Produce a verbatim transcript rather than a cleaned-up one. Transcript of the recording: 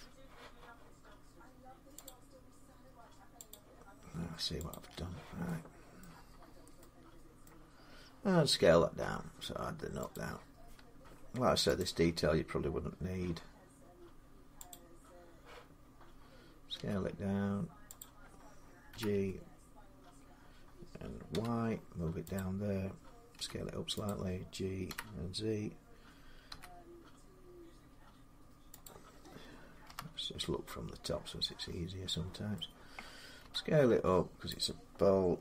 Let's see what I've done. Right. And scale that down. So add the note down. Like I said, this detail you probably wouldn't need. Scale it down. G and Y. Move it down there. Scale it up slightly. G and Z. Let's just look from the top so it's easier sometimes. Scale it up because it's a bold